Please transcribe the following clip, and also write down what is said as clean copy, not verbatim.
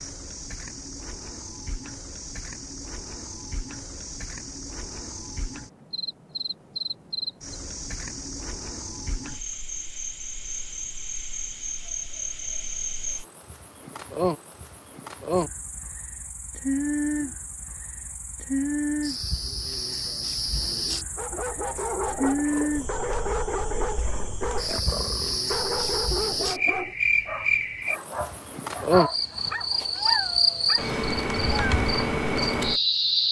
Oh.